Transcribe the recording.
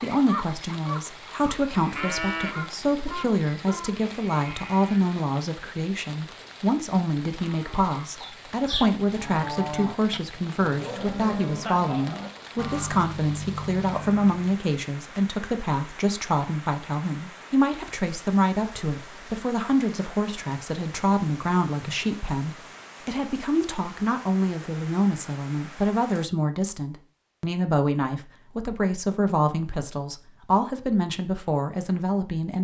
The only question was, how to account for a spectacle so peculiar as to give the lie to all the known laws of creation. Once only did he make pause, at a point where the tracks of 2 horses converged with that he was following. With this confidence he cleared out from among the acacias and took the path just trodden by Calhoun. He might have traced them right up to it, but for the hundreds of horse tracks that had trodden the ground like a sheep pen. It had become the talk not only of the Leona settlement, but of others more distant. A Bowie knife, with a brace of revolving pistols, all has been mentioned before as enveloping and